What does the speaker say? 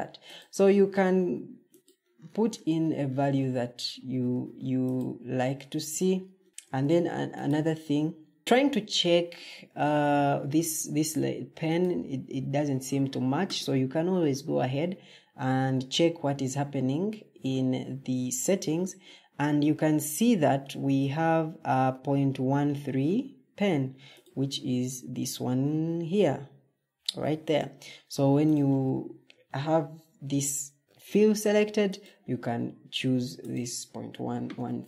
So you can put in a value that you like to see. And then another thing, trying to check this pen, it doesn't seem to match, so you can always go ahead and check what is happening in the settings, and you can see that we have a 0.13 pen, which is this one here, right there. So when you have this fill selected, you can choose this 0.13